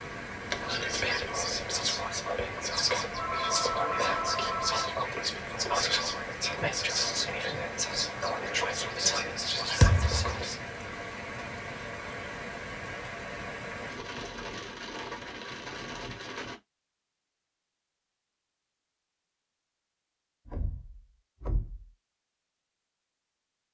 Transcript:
(no speech)